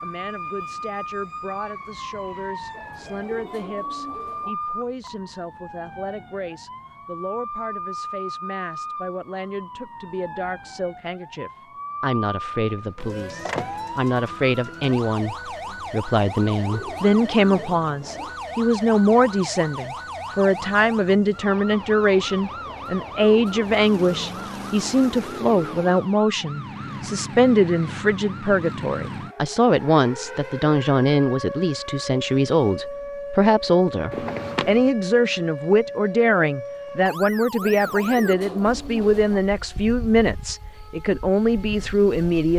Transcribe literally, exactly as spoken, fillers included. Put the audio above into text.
A man of good stature, broad at the shoulders, slender at the hips, he poised himself with athletic grace, the lower part of his face masked by what Lanyard took to be a dark silk handkerchief. "I'm not afraid of the police. I'm not afraid of anyone," replied the man. Then came a pause. He was no more descending. For a time of indeterminate duration, an age of anguish, he seemed to float without motion, suspended in frigid purgatory. I saw at once that the Donjon Inn was at least two centuries old, perhaps older. Any exertion of wit or daring, that one were to be apprehended, it must be within the next few minutes. It could only be through immediate